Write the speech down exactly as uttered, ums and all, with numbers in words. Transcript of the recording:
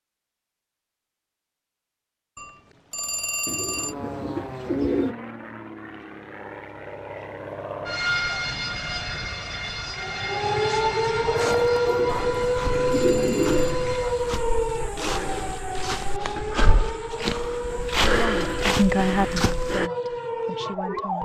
I think I had enough, and she went on.